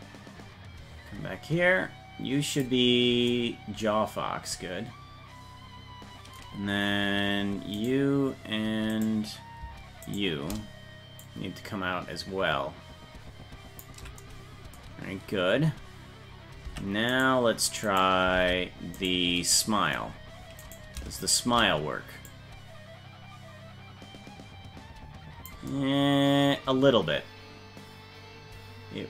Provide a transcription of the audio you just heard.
Come back here. You should be Jawfox. Good. And then you and you need to come out as well. Alright, good. Now let's try the smile. Does the smile work? A little bit. It